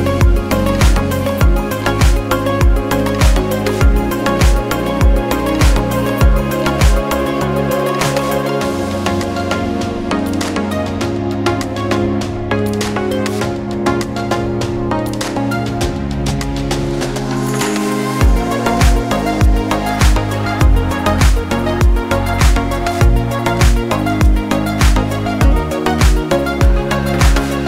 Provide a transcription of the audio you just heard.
(no speech)